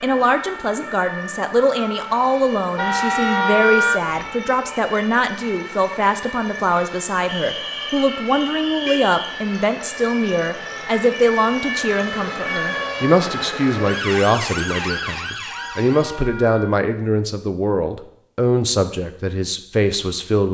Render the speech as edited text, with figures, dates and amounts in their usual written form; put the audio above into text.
In a large and pleasant garden sat little Annie all alone, and she seemed very sad, for drops that were not dew fell fast upon the flowers beside her, who looked wonderingly up and bent still nearer, as if they longed to cheer and comfort her. "You must excuse my curiosity, my dear friend, and you must put it down to my ignorance of the world." Own subject that his face was filled